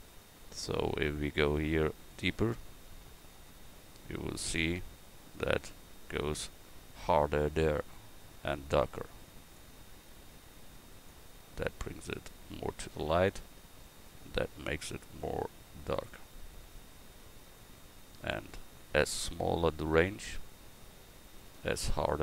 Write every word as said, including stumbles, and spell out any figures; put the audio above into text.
So if we go here deeper, you will see that goes harder there and darker. That brings it more to the light, that makes it more dark. And as smaller the range, as harder